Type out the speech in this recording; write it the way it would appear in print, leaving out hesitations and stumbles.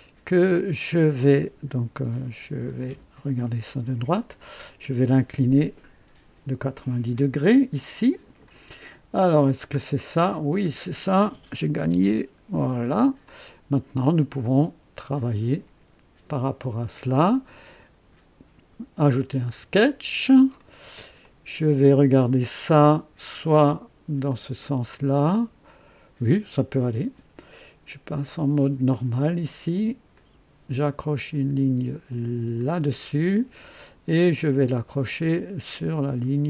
que je vais regarder ça de droite, je vais l'incliner de 90 degrés ici. Alors, est-ce que c'est ça? Oui, c'est ça, j'ai gagné, voilà. Maintenant, nous pouvons travailler par rapport à cela, ajouter un sketch. Je vais regarder ça, soit dans ce sens-là, oui, ça peut aller. Je passe en mode normal ici, j'accroche une ligne là-dessus, et je vais l'accrocher sur la ligne